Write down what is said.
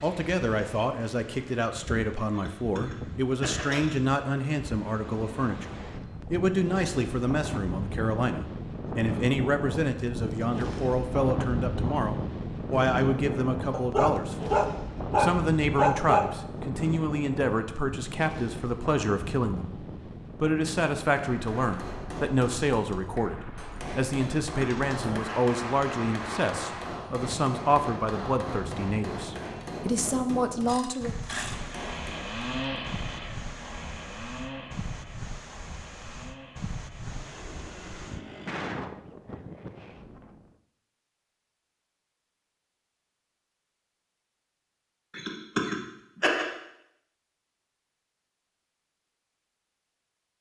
Altogether, I thought, as I kicked it out straight upon my floor, it was a strange and not unhandsome article of furniture. It would do nicely for the mess room on the Carolina, and if any representatives of yonder poor old fellow turned up tomorrow, why, I would give them a couple of dollars for it. Some of the neighboring tribes continually endeavored to purchase captives for the pleasure of killing them, but it is satisfactory to learn that no sales are recorded, as the anticipated ransom was always largely in excess of the sums offered by the bloodthirsty natives. It is somewhat long to...